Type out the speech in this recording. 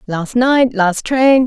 Last night, last train.